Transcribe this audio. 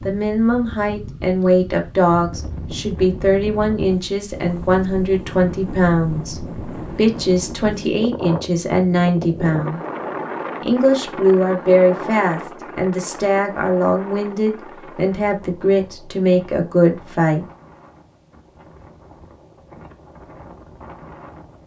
The minimum height and weight of dogs should be 31 inches and 120 pounds. Bitches 28 inches and 90 pounds. English Blue are very fast, and the Stag are long-winded and have the grit to make a good fight.